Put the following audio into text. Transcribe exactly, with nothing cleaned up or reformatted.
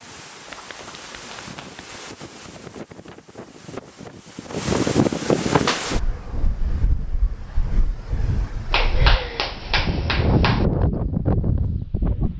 (no speech)